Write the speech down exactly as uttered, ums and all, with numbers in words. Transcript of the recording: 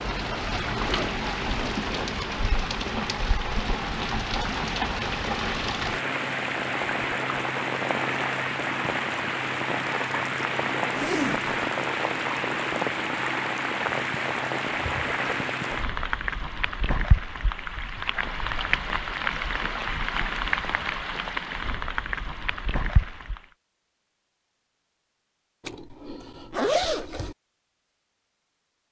(no speech)